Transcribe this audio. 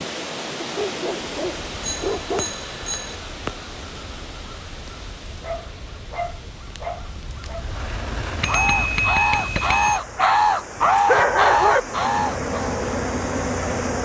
(no speech)